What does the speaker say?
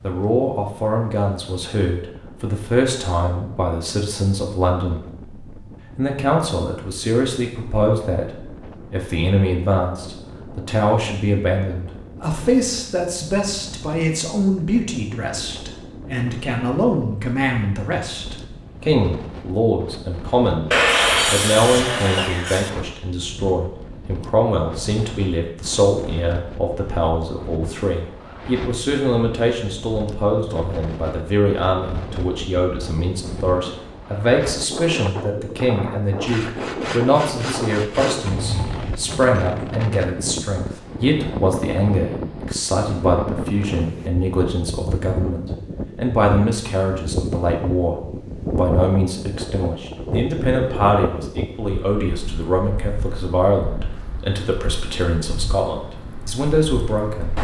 The roar of foreign guns was heard for the first time by the citizens of London. In the council it was seriously proposed that, if the enemy advanced, the tower should be abandoned. A face that's best by its own beauty dressed, and can alone command the rest. King, lords, and commons had now been vanquished and destroyed, and Cromwell seemed to be left the sole heir of the powers of all three. Yet were certain limitations still imposed on him by the very army to which he owed his immense authority. A vague suspicion that the king and the duke were not sincere Protestants sprang up and gathered strength. Yet was the anger excited by the profusion and negligence of the government, and by the miscarriages of the late war, by no means extinguished. The independent party was equally odious to the Roman Catholics of Ireland and to the Presbyterians of Scotland. His windows were broken.